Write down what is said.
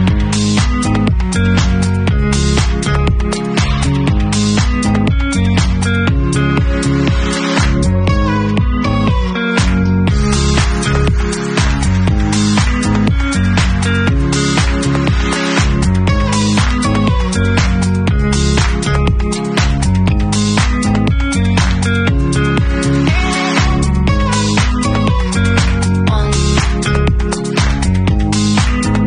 (no speech)